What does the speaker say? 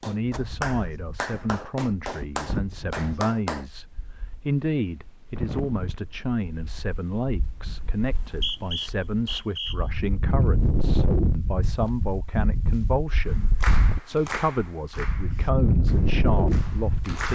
On either side are 7 promontories and 7 bays. Indeed, it is almost a chain of 7 lakes, connected by 7 swift-rushing currents, by some volcanic convulsion, so covered was it with cones and sharp, lofty